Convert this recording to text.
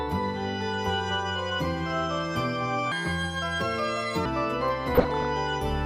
(no speech)